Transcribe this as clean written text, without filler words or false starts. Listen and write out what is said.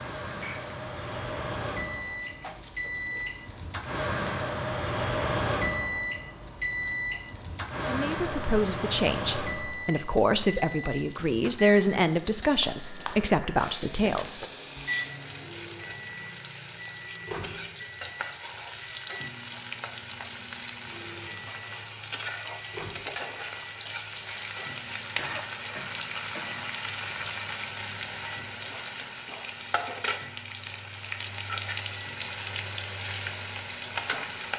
A neighbor proposes the change, and of course, if everybody agrees, there is an end of discussion, except about details.